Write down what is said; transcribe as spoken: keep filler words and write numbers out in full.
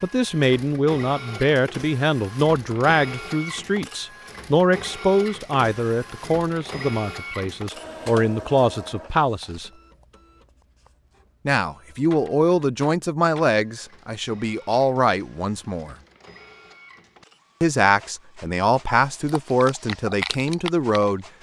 But this maiden will not bear to be handled, nor dragged through the streets, nor exposed either at the corners of the marketplaces or in the closets of palaces. Now, if you will oil the joints of my legs, I shall be all right once more." His axe, and they all passed through the forest until they came to the road